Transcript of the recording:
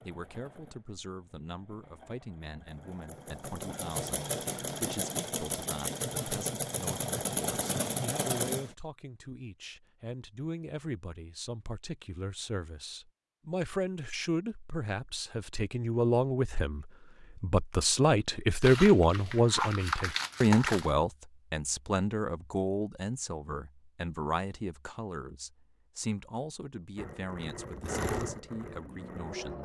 they were careful to preserve the number of fighting men and women at 20,000, which is equal to that of the present military force. He had a way of talking to each and doing everybody some particular service. My friend should, perhaps, have taken you along with him, but the slight, if there be one, was unintentional. Oriental wealth and splendor of gold and silver and variety of colors seemed also to be at variance with the simplicity of Greek notions.